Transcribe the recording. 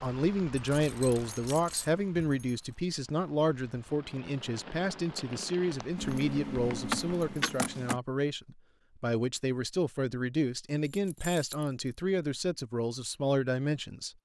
On leaving the giant rolls, the rocks, having been reduced to pieces not larger than 14 inches, passed into the series of intermediate rolls of similar construction and operation, by which they were still further reduced, and again passed on to 3 other sets of rolls of smaller dimensions.